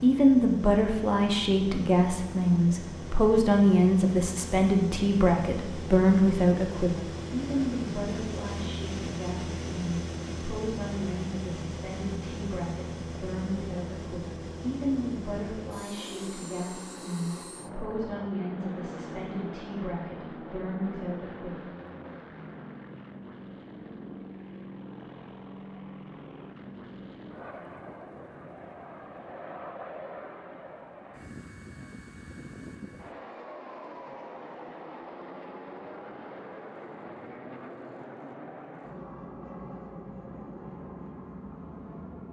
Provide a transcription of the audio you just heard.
Even the butterfly-shaped gas flames posed on the ends of the suspended T-bracket burn without a quiver.